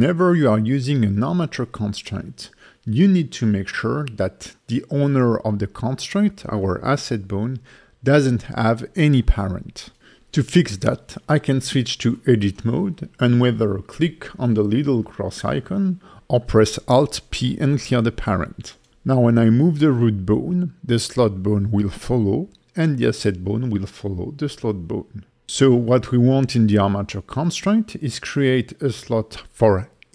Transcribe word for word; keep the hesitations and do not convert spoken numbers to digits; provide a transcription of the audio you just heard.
Whenever you are using an armature constraint, you need to make sure that the owner of the constraint, our asset bone, doesn't have any parent. To fix that, I can switch to edit mode and whether click on the little cross icon or press Alt P and clear the parent. Now when I move the root bone, the slot bone will follow and the asset bone will follow the slot bone. So what we want in the armature constraint is create a slot for